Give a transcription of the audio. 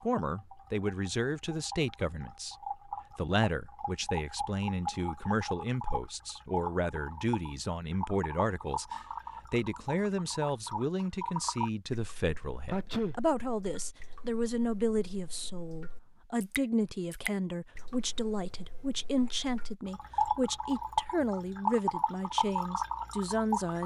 former they would reserve to the state governments. The latter, which they explain into commercial imposts, or rather duties on imported articles, they declare themselves willing to concede to the federal head. About all this, there was a nobility of soul, a dignity of candor, which delighted, which enchanted me, which eternally riveted my chains. Suzanne's eyes